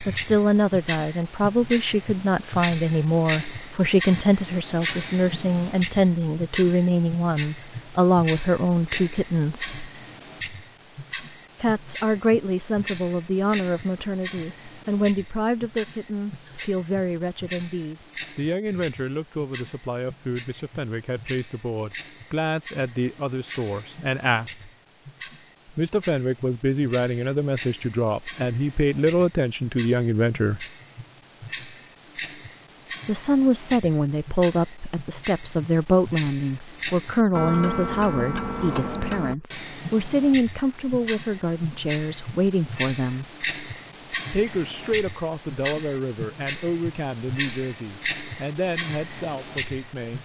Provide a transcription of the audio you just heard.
But still another died, and probably she could not find any more, for she contented herself with nursing and tending the 2 remaining ones, along with her own 2 kittens. Cats are greatly sensible of the honour of maternity, and when deprived of their kittens, feel very wretched indeed. The young inventor looked over the supply of food Mr. Fenwick had placed aboard, glanced at the other stores, and asked. Mr. Fenwick was busy writing another message to drop, and he paid little attention to the young inventor. The sun was setting when they pulled up at the steps of their boat landing, where Colonel and Mrs. Howard, Edith's parents, were sitting in comfortable wicker garden chairs, waiting for them. Take her straight across the Delaware River and over Camden, New Jersey, and then head south for Cape May.